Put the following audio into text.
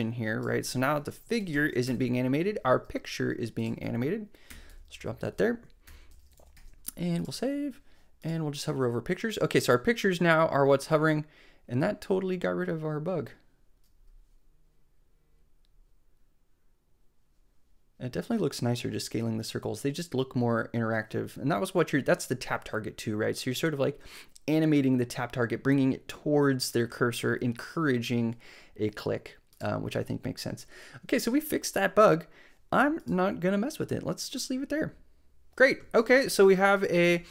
in here, right? So now the figure isn't being animated, our picture is being animated. Let's drop that there. And we'll save, and we'll just hover over pictures. Okay, so our pictures now are what's hovering, and that totally got rid of our bug. It definitely looks nicer just scaling the circles. They just look more interactive. And that was what that's the tap target too, right? So you're sort of like animating the tap target, bringing it towards their cursor, encouraging a click, which I think makes sense. Okay, so we fixed that bug. I'm not gonna mess with it. Let's just leave it there. Great. Okay, so we have a